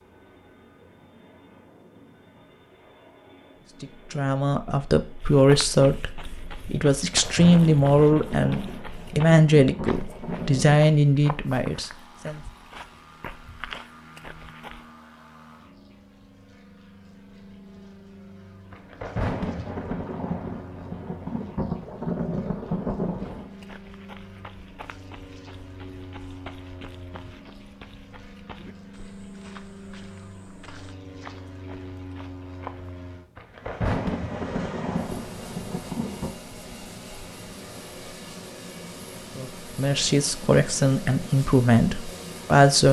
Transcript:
Drama of the purest sort. It was extremely moral and evangelical, designed indeed by its sense. Mercy's correction and improvement was